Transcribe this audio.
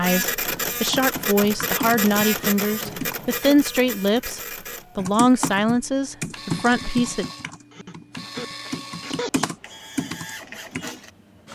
eyes, the sharp voice, the hard, knotty fingers, the thin, straight lips, the long silences, the front piece that